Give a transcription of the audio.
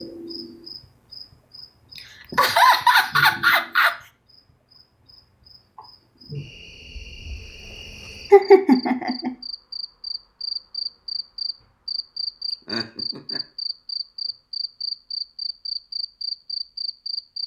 (no speech)